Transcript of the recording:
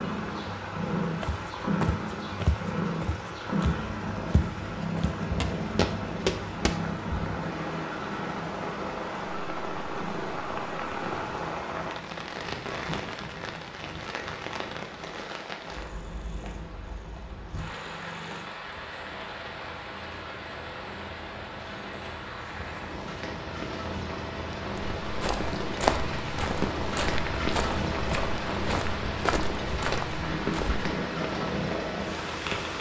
(no speech)